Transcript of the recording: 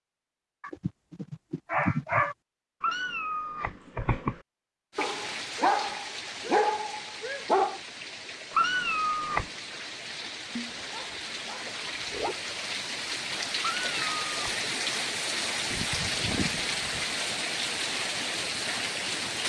(no speech)